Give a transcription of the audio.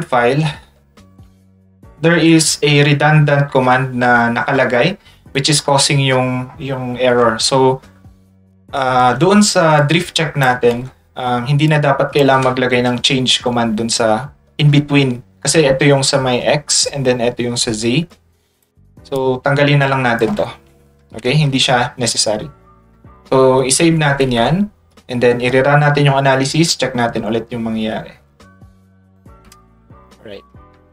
file, there is a redundant command na nakalagay which is causing yung error. So, doon sa drift check natin, hindi na dapat kailangan maglagay ng change command doon sa in-between. Kasi ito yung sa may X and then ito yung sa Z. So, tanggalin na lang natin to. Okay? Hindi siya necessary. So, i-save natin yan. And then, i-rerun natin yung analysis. Check natin ulit yung mangyayari. Alright.